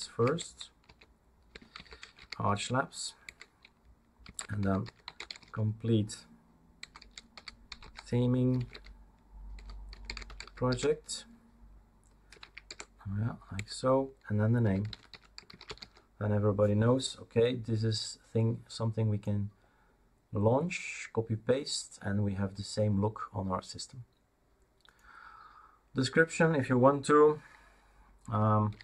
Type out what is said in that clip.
first, arch lapse, and then complete theming project, yeah, like so, and then the name. Then everybody knows, okay, this is something we can launch, copy paste, and we have the same look on our system. Description, if you want to,